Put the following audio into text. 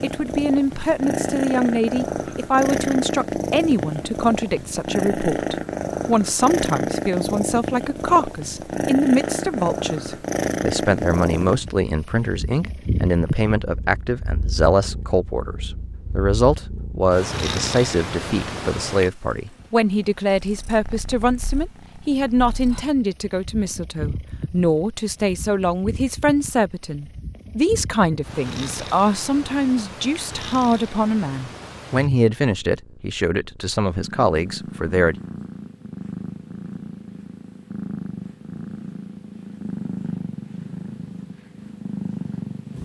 It would be an impertinence to the young lady if I were to instruct anyone to contradict such a report. One sometimes feels oneself like a carcass in the midst of vultures. They spent their money mostly in printer's ink and in the payment of active and zealous colporteurs. The result was a decisive defeat for the slave party. When he declared his purpose to Runciman, he had not intended to go to Mistletoe, nor to stay so long with his friend Surbiton. These kind of things are sometimes deuced hard upon a man. When he had finished it, he showed it to some of his colleagues for their...